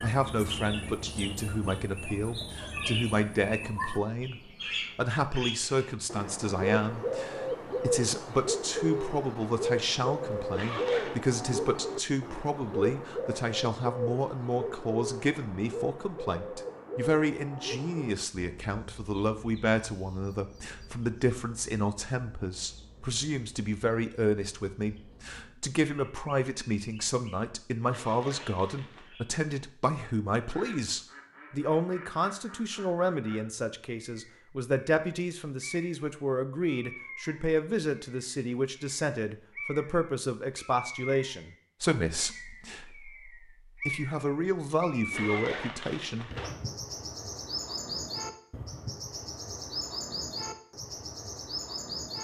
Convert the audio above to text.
I have no friend but you to whom I can appeal, to whom I dare complain. Unhappily circumstanced as I am, it is but too probable that I shall complain, because it is but too probably that I shall have more and more cause given me for complaint. You very ingeniously account for the love we bear to one another from the difference in our tempers, presumes to be very earnest with me, to give him a private meeting some night in my father's garden, attended by whom I please. The only constitutional remedy in such cases was that deputies from the cities which were agreed should pay a visit to the city which dissented for the purpose of expostulation. So, miss, if you have a real value for your reputation,